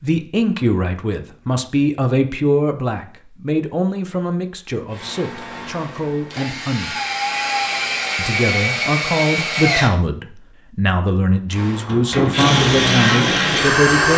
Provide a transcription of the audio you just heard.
The ink you write with must be of a pure black, made only from a mixture of soot, charcoal, and honey. Together are called the Talmud. Now the learned Jews grew so fond of the Talmud that they declared